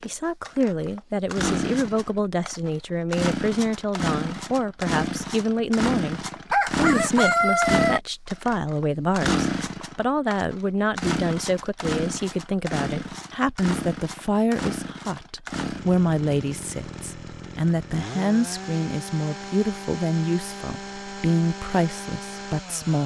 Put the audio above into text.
He saw clearly that it was his irrevocable destiny to remain a prisoner till dawn, or perhaps even late in the morning. Then the smith must be fetched to file away the bars. But all that would not be done so quickly as he could think about it. Happens that the fire is hot where my lady sits, and that the hand screen is more beautiful than useful, being priceless but small.